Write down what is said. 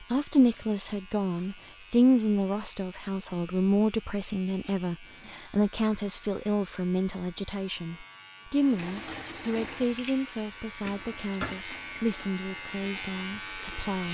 After Nicholas had gone, things in the Rostóv household were more depressing than ever, and the countess fell ill from mental agitation. Dimmler, who had seated himself beside the countess, listened with closed eyes to play.